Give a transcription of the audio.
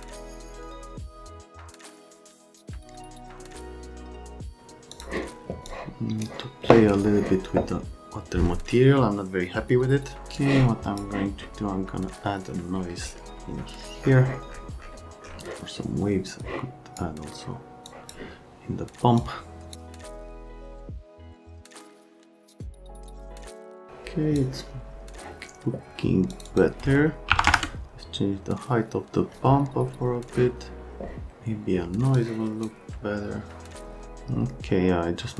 To play a little bit with the other material, I'm not very happy with it. Okay, what I'm going to do, I'm gonna add a noise in here. For some waves I could add also in the pump. Okay, it's looking better. Let's change the height of the pump for a bit. Maybe a noise will look better. Okay, I just